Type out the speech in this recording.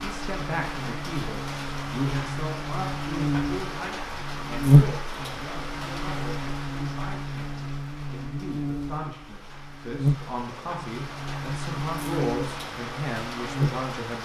Step back to the keyboard. Move yourself up to the middle height and roll. First on coffee and some hot rolls and ham which the monitor had